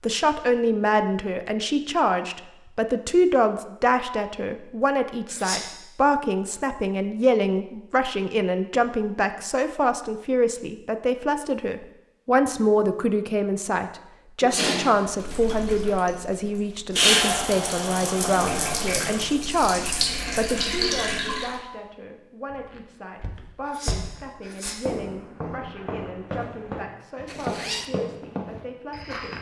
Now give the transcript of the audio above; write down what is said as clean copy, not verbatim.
The shot only maddened her, and she charged, but the 2 dogs dashed at her, one at each side, barking, snapping, and yelling, rushing in and jumping back so fast and furiously that they flustered her. Once more the kudu came in sight, just a chance at 400 yards as he reached an open space on rising ground, and she charged, but the 2 dogs dashed at her, one at each side, barking, snapping, and yelling, rushing in and jumping back so fast and furiously that they flustered her.